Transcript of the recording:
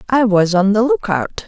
I was on the lookout.